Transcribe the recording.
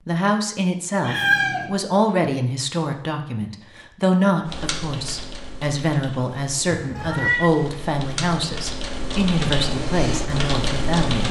The house in itself was already an historic document, though not, of course, as venerable as certain other old family houses in University Place and North Fifth Avenue.